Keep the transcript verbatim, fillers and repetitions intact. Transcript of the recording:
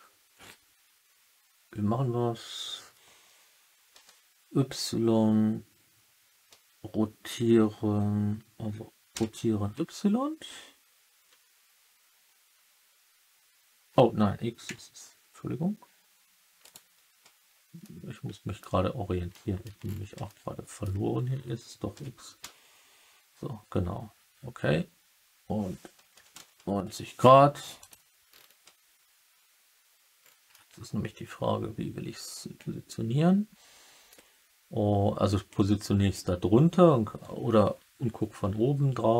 Wir machen das. Y rotieren, also rotieren Y. Oh nein, X ist es. Entschuldigung. Ich muss mich gerade orientieren. Ich bin mich auch gerade verloren. Hier ist es doch X. So, genau. Okay. Und neunzig Grad. Das ist nämlich die Frage, wie will ich es positionieren? Oh, also positioniere ich es da drunter und, oder und gucke von oben drauf.